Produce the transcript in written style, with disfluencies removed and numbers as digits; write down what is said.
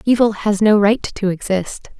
Evil has no right to exist.